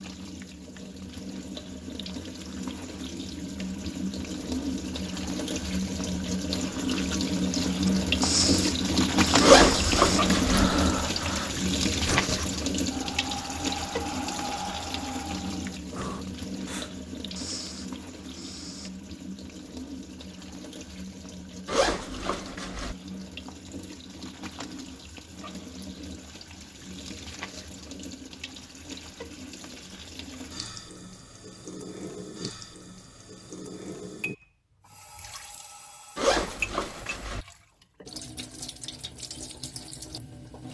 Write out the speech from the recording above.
(no speech)